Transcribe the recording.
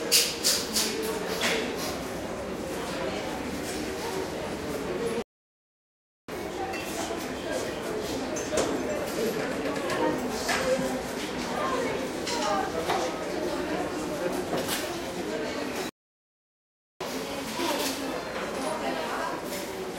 (no speech)